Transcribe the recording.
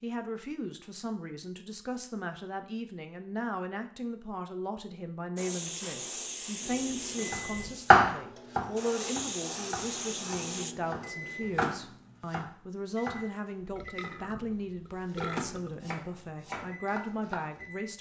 He had refused for some reason to discuss the matter that evening, and now, enacting the part allotted him by Nayland Smith, he feigned sleep consistently, although at intervals he would whisper to me his doubts and fears. With the result of having gulped a badly needed brandy and soda in a buffet, I grabbed my bag, raced